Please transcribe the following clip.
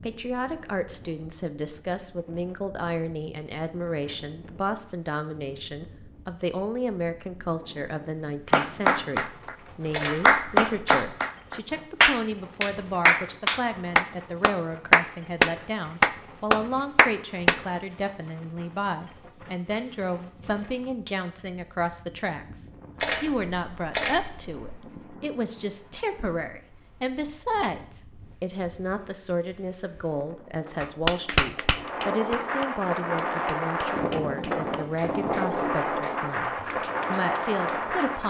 Patriotic art students have discussed with mingled irony and admiration the Boston domination of the only American culture of the 19th century, namely, literature. She checked the pony before the bar which the flagman at the railroad crossing had let down, while a long freight train clattered deafeningly by, and then drove bumping and jouncing across the tracks. "You were not brought up to it. It was just temporary. And besides, it has not the sordidness of gold, as has Wall Street, but it is the embodiment of the natural order that the ragged prospector finds. You might feel put upon